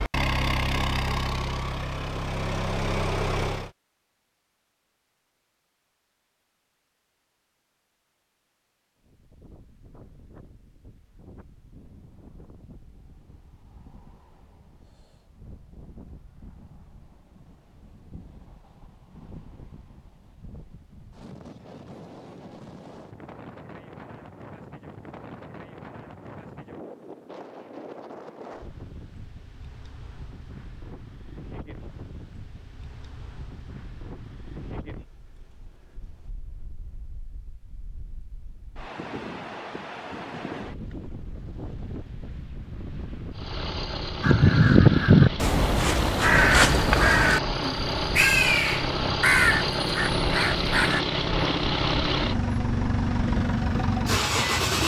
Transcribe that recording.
(no speech)